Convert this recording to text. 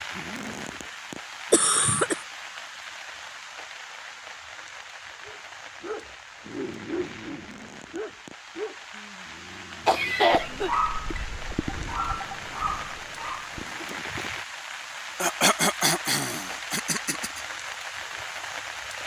(no speech)